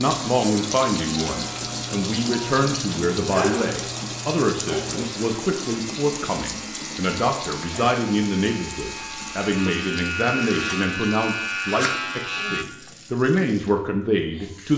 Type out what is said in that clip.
Not long in finding one, when we returned to where the body lay, other assistance was quickly forthcoming, and a doctor residing in the neighborhood, having made an examination and pronounced life extinct, the remains were conveyed to